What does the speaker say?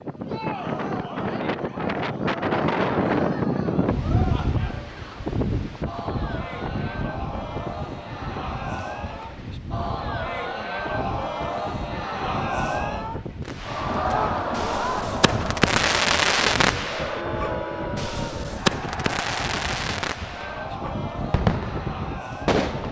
(no speech)